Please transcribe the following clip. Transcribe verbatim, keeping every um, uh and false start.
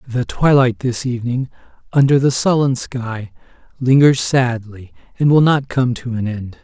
The twilight this evening, under the sullen sky, lingers sadly and will not come to an end.